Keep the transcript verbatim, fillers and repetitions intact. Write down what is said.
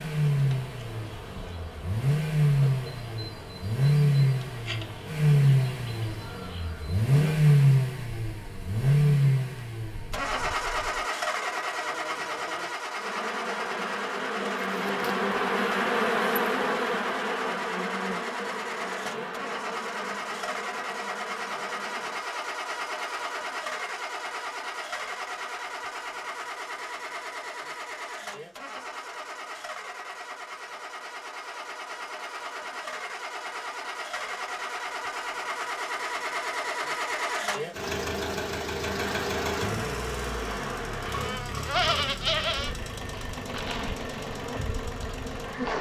(no speech)